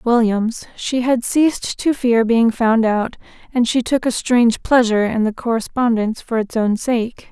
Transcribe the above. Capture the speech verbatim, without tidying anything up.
Williams, she had ceased to fear being found out, and she took a strange pleasure in the correspondence for its own sake.